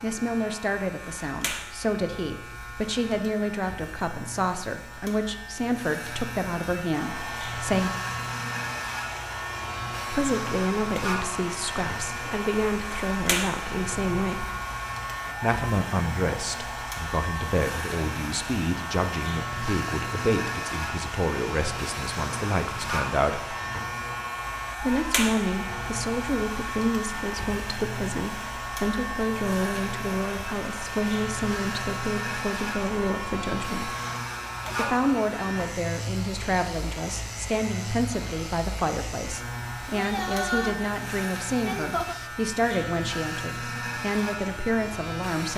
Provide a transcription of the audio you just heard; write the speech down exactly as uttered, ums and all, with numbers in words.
Miss Milner started at the sound. So did he. But she had nearly dropped her cup and saucer, on which Sanford took them out of her hand, saying, Presently another imp seized Scraps and began to throw her about in the same way. Latimer undressed and got into bed with all due speed, judging that the pig would abate its inquisitorial restlessness once the light was turned out. The next morning, the soldier with the green whiskers went to the prison, and took Roger away to the royal palace, where he was summoned to appear before the Girl Ruler for judgment. He found Lord Elmwood there in his travelling dress, standing pensively by the fireplace, and as he did not dream of seeing her, he started when she entered, and with an appearance of alarm